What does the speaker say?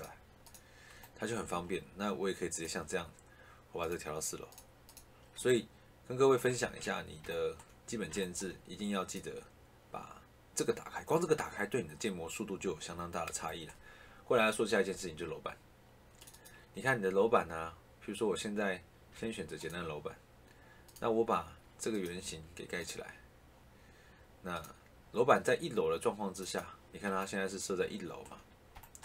来，它就很方便。那我也可以直接像这样，我把这个调到4楼。所以跟各位分享一下，你的基本建制一定要记得把这个打开，光这个打开对你的建模速度就有相当大的差异了。后来要说下一件事情就是楼板，你看你的楼板啊，比如说我现在先选择简单的楼板，那我把这个圆形给盖起来。那楼板在1楼的状况之下，你看它现在是设在1楼嘛，